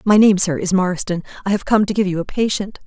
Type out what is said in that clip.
My name, sir, is Marston. I have come to give you a patient.